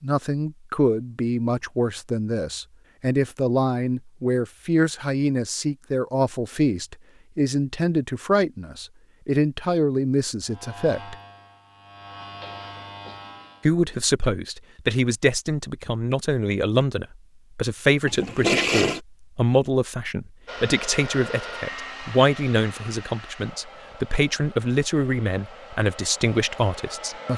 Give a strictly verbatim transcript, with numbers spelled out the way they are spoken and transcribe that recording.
Nothing could be much worse than this, and if the line, where fierce hyenas seek their awful feast, is intended to frighten us, it entirely misses its effect. Who would have supposed that he was destined to become not only a Londoner, but a favourite at the British court, a model of fashion, a dictator of etiquette, widely known for his accomplishments, the patron of literary men and of distinguished artists?